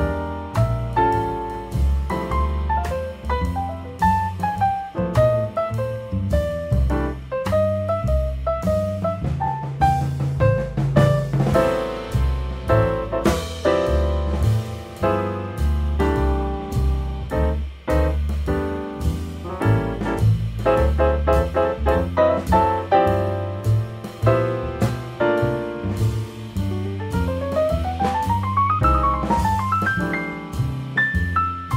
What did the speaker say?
(no speech)